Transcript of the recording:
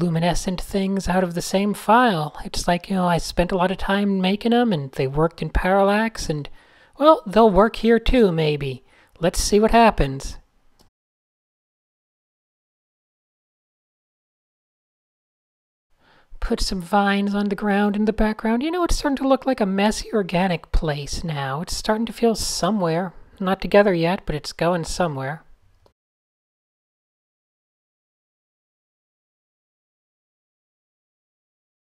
luminescent things out of the same file. It's like, you know, I spent a lot of time making them and they worked in parallax, and well, they'll work here too, maybe. Let's see what happens. Put some vines on the ground in the background. You know, it's starting to look like a messy organic place now. It's starting to feel somewhere. Not together yet, but it's going somewhere.